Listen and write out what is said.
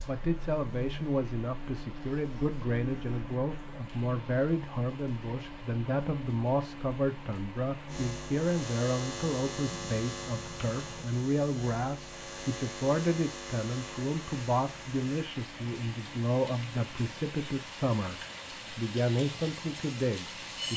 but its elevation was enough to secure it good drainage and a growth of more varied herb and bush than that of the moss-covered tundra, with here and there a little open space of turf and real grass which afforded its tenants room to bask deliciously in the glow of the precipitate summer. Began instantly to dig.